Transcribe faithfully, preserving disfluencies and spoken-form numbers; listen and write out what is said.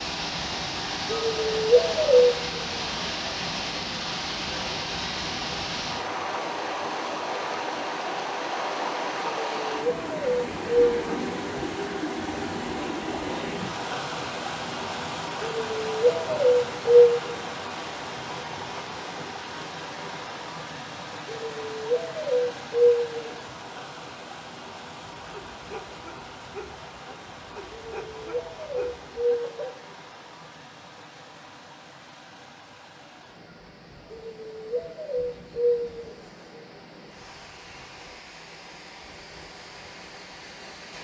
(no speech)